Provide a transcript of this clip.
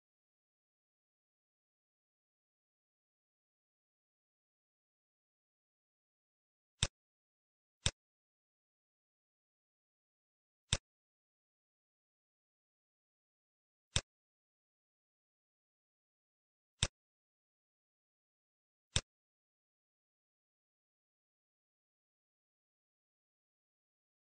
(no speech)